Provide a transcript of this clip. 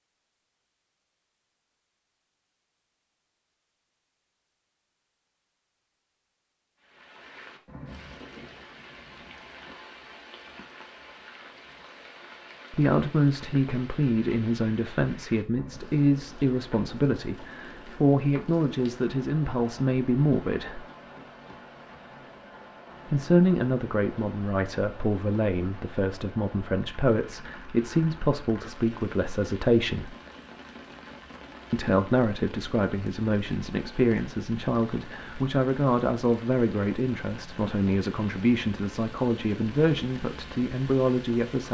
The utmost he can plead in his own defense, he admits, is irresponsibility, for he acknowledges that his impulse may be morbid. Concerning another great modern writer, Paul Verlaine, the first of modern French poets, it seems possible to speak with less hesitation. A detailed narrative describing his emotions and experiences in childhood, which I regard as of very great interest, not only as a contribution to the psychology of inversion, but to the embryology of the